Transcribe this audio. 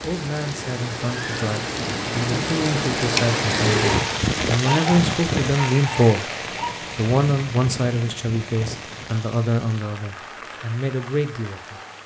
Old man sat in front of the door, and the two young people sat behind him, and whenever he spoke to them, leaned forward, the one on one side of his chubby face, and the other on the other, and made a great deal of it.